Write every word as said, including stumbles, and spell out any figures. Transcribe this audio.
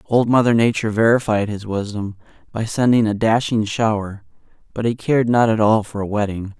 Old Mother Nature verified his wisdom by sending a dashing shower, but he cared not at all for a wetting.